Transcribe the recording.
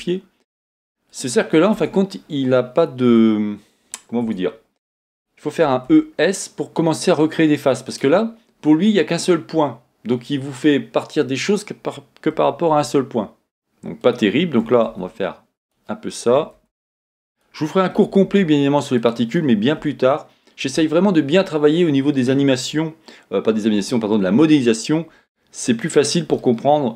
pied. Ce cercle-là, en fin de compte, il n'a pas de... Comment vous dire? Il faut faire un ES pour commencer à recréer des faces. Parce que là, pour lui, il n'y a qu'un seul point. Donc, il vous fait partir des choses que par rapport à un seul point. Donc, pas terrible. Donc là, on va faire un peu ça. Je vous ferai un cours complet, bien évidemment, sur les particules, mais bien plus tard. J'essaye vraiment de bien travailler au niveau des animations. Pas des animations, pardon, de la modélisation. C'est plus facile pour comprendre